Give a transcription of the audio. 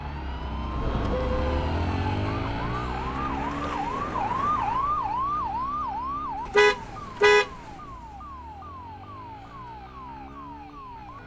(no speech)